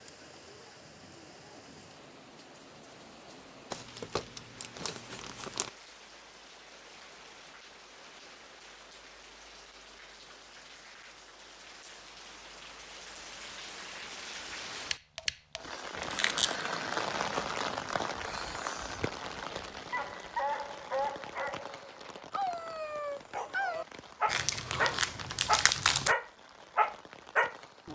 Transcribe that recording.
(no speech)